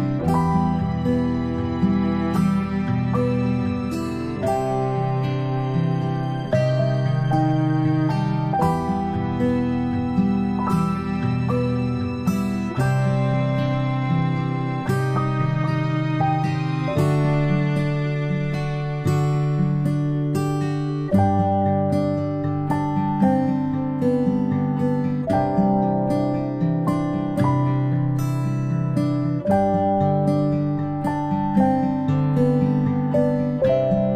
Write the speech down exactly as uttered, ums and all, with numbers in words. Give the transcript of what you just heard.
(no speech)